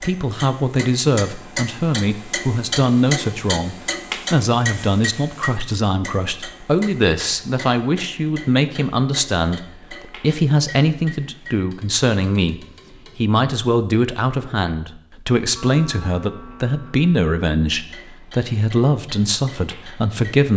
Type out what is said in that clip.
People have what they deserve, and Hermie, who has done no such wrong as I have done, is not crushed as I am crushed. Only this, that I wish you would make him understand, if he has anything to do concerning me, he might as well do it out of hand." To explain to her that there had been no revenge, that he had loved and suffered and forgiven